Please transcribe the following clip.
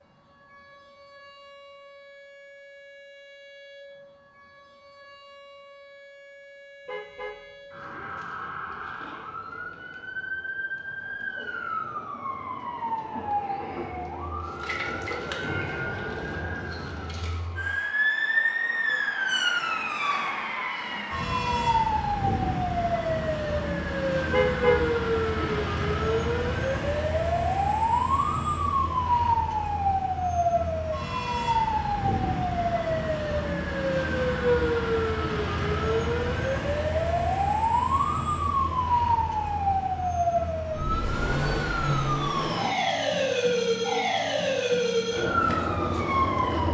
(no speech)